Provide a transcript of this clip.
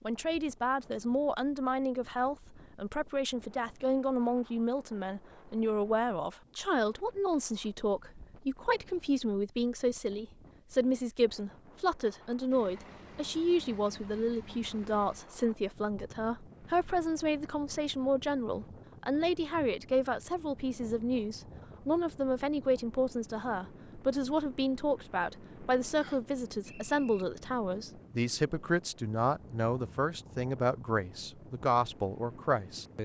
When trade is bad, there's more undermining of health and preparation for death going on among you Milton men than you're aware of." "Child, what nonsense you talk! You quite confuse me with being so silly," said Mrs. Gibson, fluttered and annoyed, as she usually was with the Lilliputian darts Cynthia flung at her. Her presence made the conversation more general, and Lady Harriet gave out several pieces of news, none of them of any great importance to her, but as what have been talked about by the circle of visitors assembled at the Towers. "These hypocrites do not know the first thing about grace, the gospel, or Christ.